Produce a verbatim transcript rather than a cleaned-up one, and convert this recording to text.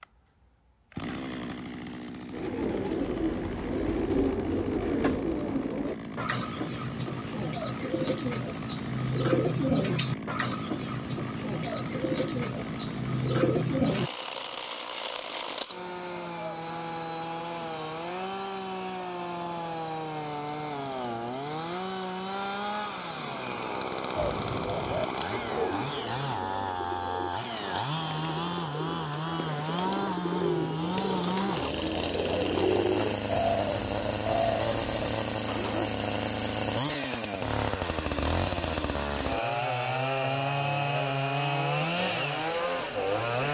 (no speech)